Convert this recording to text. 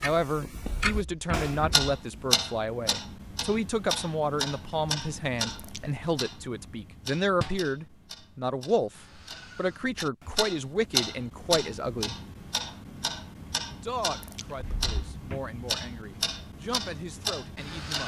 However, he was determined not to let this bird fly away. So he took up some water in the palm of his hand and held it to its beak. Then there appeared, not a wolf, but a creature quite as wicked and quite as ugly. "Dog!" cried the bulls, more and more angry. "Jump at his throat and eat him up."